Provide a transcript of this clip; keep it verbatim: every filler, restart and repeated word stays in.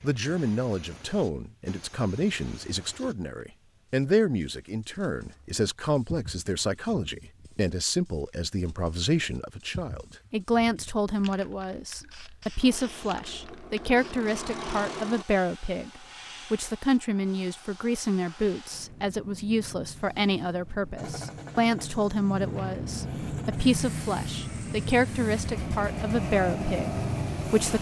The German knowledge of tone and its combinations is extraordinary, and their music, in turn, is as complex as their psychology and as simple as the improvisation of a child. A glance told him what it was. A piece of flesh, the characteristic part of a barrow pig, which the countrymen used for greasing their boots, as it was useless for any other purpose. Glance told him what it was. A piece of flesh, the characteristic part of a barrow pig, which the